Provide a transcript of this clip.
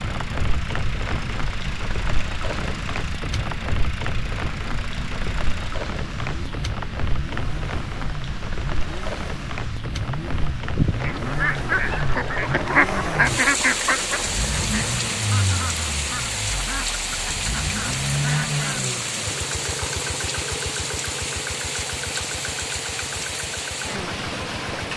(no speech)